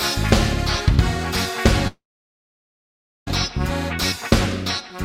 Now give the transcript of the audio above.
(no speech)